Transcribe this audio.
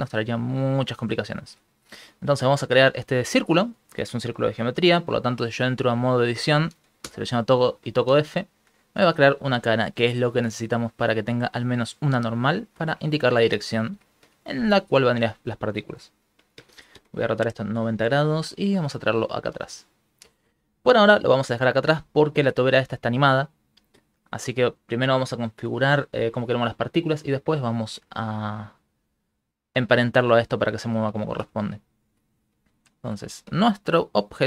nos traería muchas complicaciones. Entonces vamos a crear este círculo, que es un círculo de geometría. Por lo tanto, si yo entro a modo edición, selecciono todo y toco F, me va a crear una cara, que es lo que necesitamos para que tenga al menos una normal para indicar la dirección en la cual van a ir las partículas. Voy a rotar esto en 90 grados y vamos a traerlo acá atrás. Por ahora lo vamos a dejar acá atrás porque la tobera esta está animada. Así que primero vamos a configurar cómo queremos las partículas y después vamos a emparentarlo a esto para que se mueva como corresponde. Entonces, nuestro objeto